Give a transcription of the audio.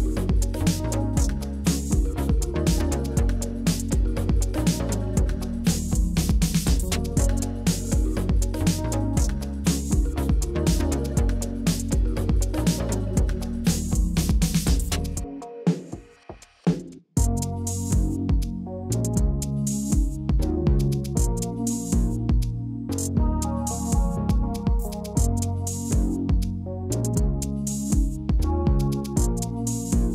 (no speech)